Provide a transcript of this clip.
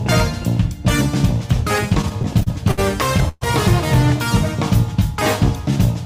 (no speech)